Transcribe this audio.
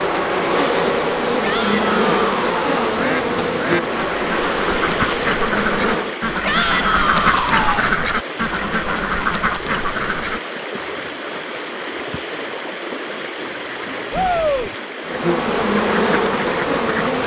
(no speech)